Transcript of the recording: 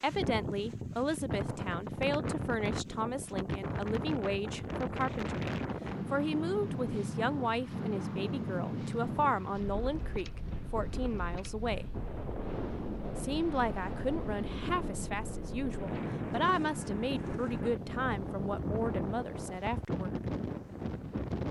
Evidently, Elizabethtown failed to furnish Thomas Lincoln a living wage for carpentry, for he moved with his young wife and his baby girl to a farm on Nolan Creek, 14 miles away. Seemed like I couldn't run half as fast as usual, but I must have made pretty good time from what Ward and Mother said afterward.